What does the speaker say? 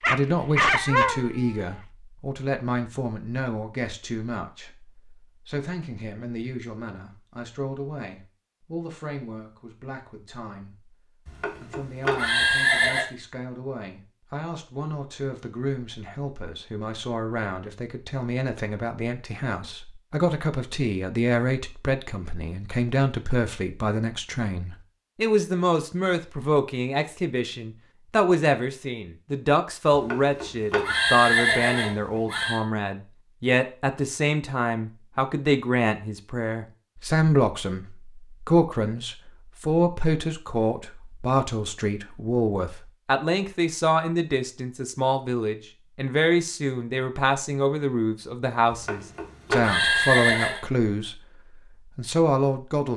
I did not wish to seem too eager, or to let my informant know or guess too much, so thanking him in the usual manner, I strolled away. All the framework was black with time, and from the iron the paint had mostly scaled away. I asked one or two of the grooms and helpers whom I saw around if they could tell me anything about the empty house. I got a cup of tea at the Aerated Bread Company and came down to Purfleet by the next train. It was the most mirth-provoking exhibition that was ever seen. The ducks felt wretched at the thought of abandoning their old comrade. Yet, at the same time, how could they grant his prayer? Sam Bloxham, Corcoran's, 4 Potters Court, Bartle Street, Walworth. At length they saw in the distance a small village, and very soon they were passing over the roofs of the houses. Out, following up clues, and so our Lord Godall